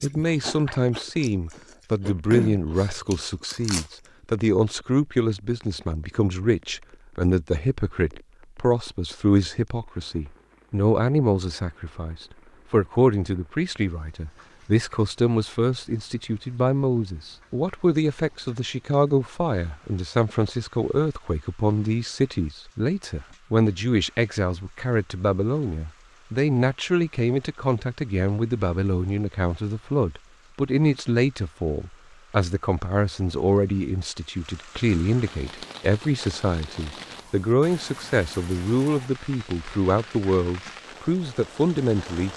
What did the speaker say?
It may sometimes seem that the brilliant rascal succeeds, that the unscrupulous businessman becomes rich, and that the hypocrite prospers through his hypocrisy. No animals are sacrificed, for according to the priestly writer, this custom was first instituted by Moses. What were the effects of the Chicago fire and the San Francisco earthquake upon these cities? Later, when the Jewish exiles were carried to Babylonia, they naturally came into contact again with the Babylonian account of the flood, but in its later form, as the comparisons already instituted clearly indicate. Every society, the growing success of the rule of the people throughout the world, proves that fundamentally